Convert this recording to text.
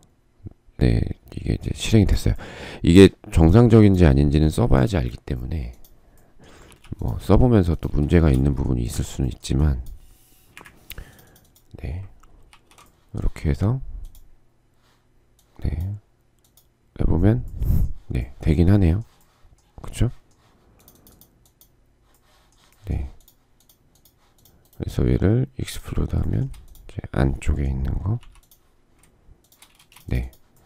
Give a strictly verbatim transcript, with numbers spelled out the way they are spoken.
네, 이게 이제 실행이 됐어요. 이게 정상적인지 아닌지는 써봐야지 알기 때문에 뭐 써보면서 또 문제가 있는 부분이 있을 수는 있지만, 네, 이렇게 해서 네 해보면 네 되긴 하네요. 그쵸? 네, 그래서 얘를 익스플로드 하면 이제 안쪽에 있는 거, 네,